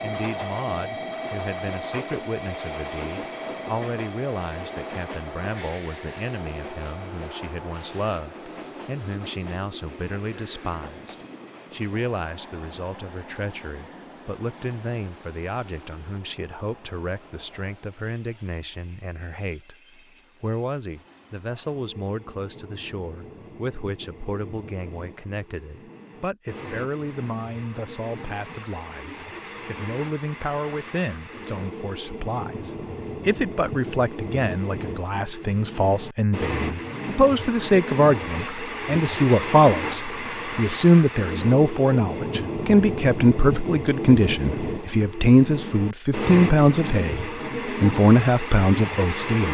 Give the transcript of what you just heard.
Indeed, Maud, who had been a secret witness of the deed, already realized that Captain Bramble was the enemy of him whom she had once loved, and whom she now so bitterly despised. She realized the result of her treachery, but looked in vain for the object on whom she had hoped to wreak the strength of her indignation and her hate. Where was he? The vessel was moored close to the shore, with which a portable gangway connected it. But if verily the mind thus all passive lies, if no living power within its own force supplies, if it but reflect again like a glass things false and vain, suppose for the sake of argument, and to see what follows, we assume that there is no foreknowledge, can be kept in perfectly good condition if he obtains as food 15 pounds of hay and 4½ pounds of oats daily.